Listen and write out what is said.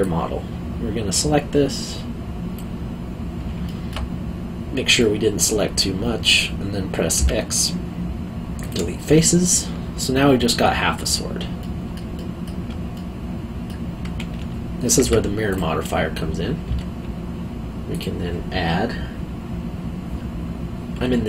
model. We're going to select this, make sure we didn't select too much, and then press X, delete faces. So now we've just got half a sword. This is where the mirror modifier comes in. We can then add, I'm in